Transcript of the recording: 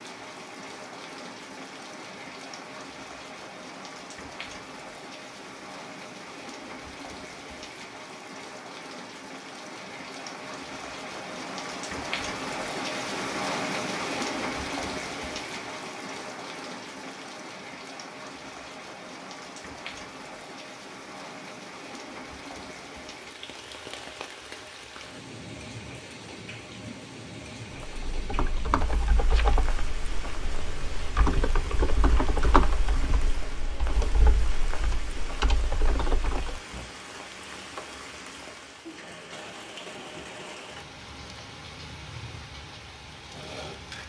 (no speech)